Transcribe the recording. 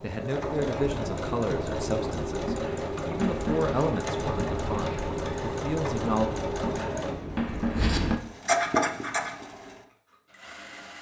They had no clear divisions of colors or substances. Even the 4 elements were undefined. The fields of knowledge